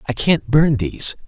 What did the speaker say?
I can't burn these.